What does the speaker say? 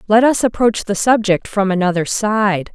Let us approach the subject from another side.